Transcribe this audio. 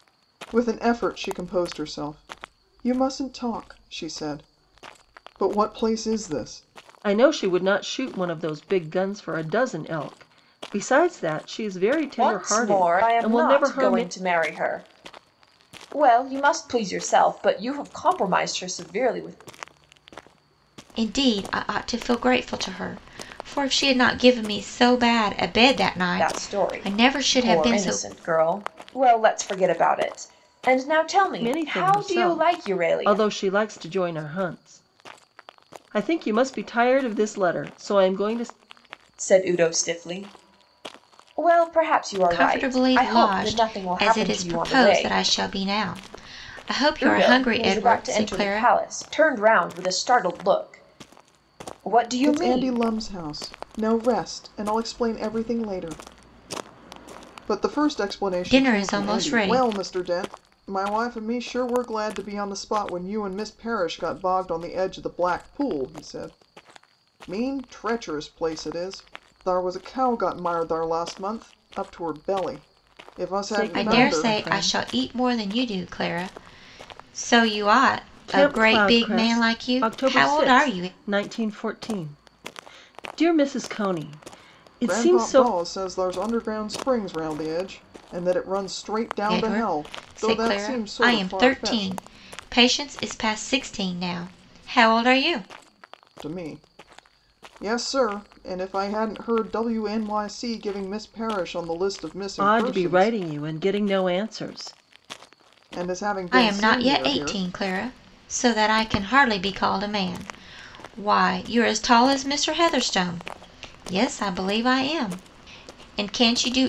With an effort she composed herself. "You mustn't talk," she said. "But what place is this?" I know she would not shoot one of those big guns for a dozen elk. Besides that, she is very tender-hearted. Once more, I am not going to marry her. Well, you must please yourself, but you have compromised her severely with... Indeed, I ought to feel grateful to her, for if she had not given me so bad a bed that night, I never should have been so... Poor innocent girl. Well, let's forget about it. And now tell me, how do you like Eurelia? Although she likes to join our hunts. I think you must be tired of this letter, so I am going to... said Udo stiffly. Well, perhaps you are comfortably right. Lodged, nothing will as it is proposed that I shall be now. I hope you are hungry, Edward, said Clara. The palace, turned round with a startled look. What do you mean? It's Andy Lum's house. Now rest, and I'll explain everything later. But the first explanation... Dinner is almost ready. Well, Mr. Dent, my wife and me sure were glad to be on the spot when you and Miss Parrish got bogged on the edge of the Black Pool, he said. Mean, treacherous place it is. There was a cow got mired there last month, up to her belly. If us hadn't I dare say I shall eat more than you do, Clara. So you ought. A great big man like you. October How old are you? 1914. Dear Mrs. Coney, it seems so... Grandpa says there's underground springs round the edge, and that it runs straight down to hell. Though that Clara, seems sort of I am 13. Patience is past 16 now. How old are you? To me. Yes, sir. And if I hadn't heard WNYC giving Miss Parrish on the list of missing persons... Odd to be writing you and getting no answers. And as having been I am not yet 18, Clara, so that I can hardly be called a man. Why, you're as tall as Mr. Heatherstone. Yes, I believe I am. And can't you do